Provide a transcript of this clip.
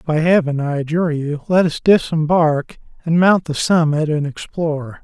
By heaven, I adjure you, let us disembark and mount the summit and explore.